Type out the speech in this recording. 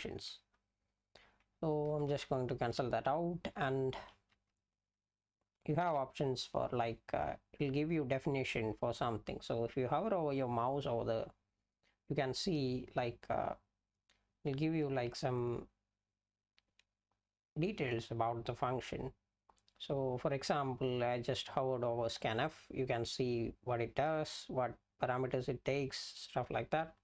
options. So I'm just going to cancel that out, and you have options for like it'll give you definition for something. So if you hover over your mouse over you can see like it'll give you like some details about the function. So for example, I just hovered over scanf. You can see what it does, what parameters it takes, stuff like that.